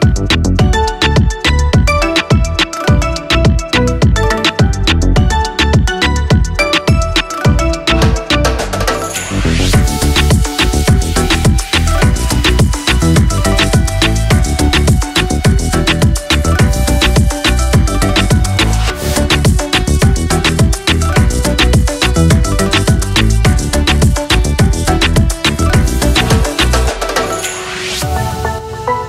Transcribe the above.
(no speech)